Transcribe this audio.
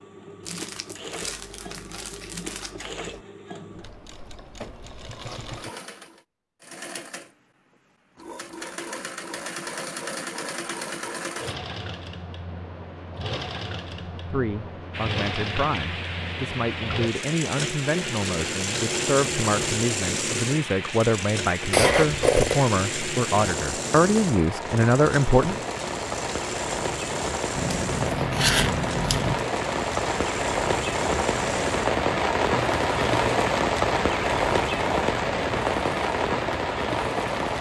3. Augmented Prime. This might include any unconventional motion which serves to mark the movement of the music, whether made by conductor, performer, or auditor. Already in use, and another important